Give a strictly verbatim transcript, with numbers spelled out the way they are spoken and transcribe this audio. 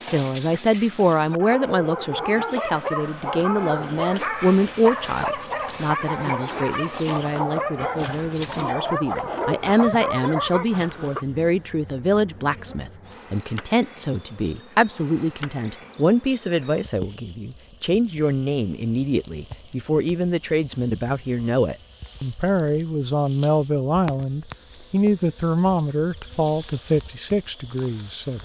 Still, as I said before, I am aware that my looks are scarcely calculated to gain the love of man, woman, or child. Not that it matters greatly, seeing that I am likely to hold very little converse with either. I am as I am, and shall be henceforth in very truth a village blacksmith, and content so to be, absolutely content. One piece of advice I will give you: change your name immediately, before even the tradesmen about here know it. When Perry was on Melville Island, he knew the thermometer to fall to fifty-six degrees, said